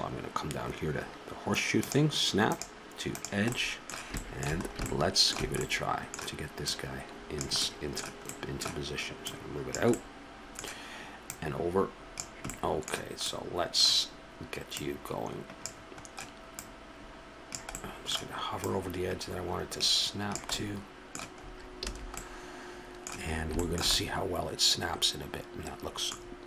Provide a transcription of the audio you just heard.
I'm going to come down here to the horseshoe thing, snap to edge, and let's give it a try to get this guy into position. So I'm going to move it out and over. Okay, so let's get you going. I'm just going to hover over the edge that I want it to snap to. And we're going to see how well it snaps in a bit. And that looks